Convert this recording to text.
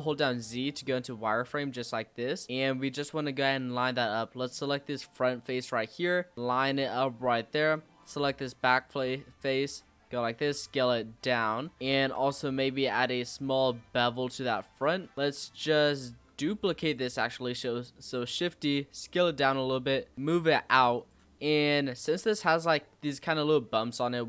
hold down Z to go into wireframe just like this, and we just want to go ahead and line that up. Let's select this front face right here, line it up right there, select this back face, go like this, scale it down, and also maybe add a small bevel to that front. Let's just duplicate this actually, so Shift D, scale it down a little bit, move it out. And since this has like these kind of little bumps on it,